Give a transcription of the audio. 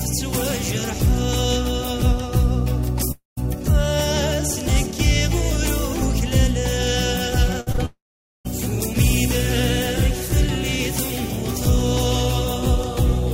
(no speech)